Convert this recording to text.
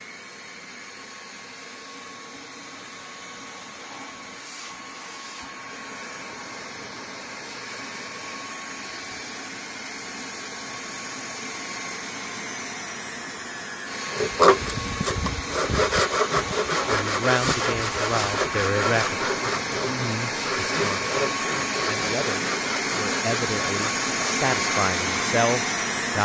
Ground began to rise very rapidly. The skunk and the others were evidently satisfied in themselves